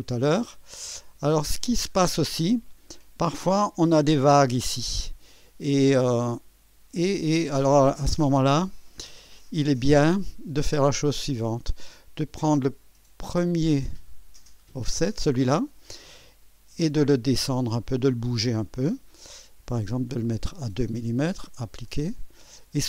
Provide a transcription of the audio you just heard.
tout à l'heure. Alors ce qui se passe aussi, parfois on a des vagues ici. Et alors à ce moment-là, il est bien de faire la chose suivante, de prendre le premier offset, celui-là, et de le descendre un peu, de le bouger un peu, par exemple de le mettre à 2 mm, appliquer, et